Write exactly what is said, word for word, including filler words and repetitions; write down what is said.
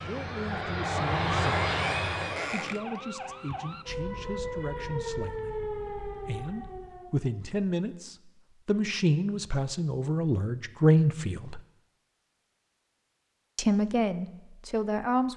Shortly after the sand sank, the geologist's agent changed his direction slightly, and within ten minutes, the machine was passing over a large grain field. Tim again, till their arms